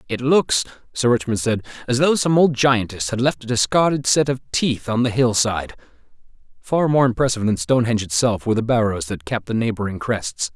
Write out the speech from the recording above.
"It looks," Sir Richmond said, "as though some old giantess had left a discarded set of teeth on the hillside." Far more impressive than Stonehenge itself were the barrows that capped the neighboring crests.